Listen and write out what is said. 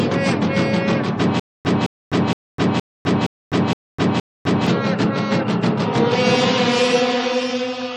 (no speech)